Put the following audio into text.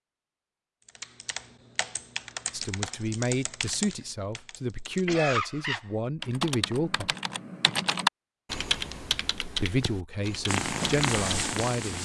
The system was to be made to suit itself to the peculiarities of one individual case and generalised widely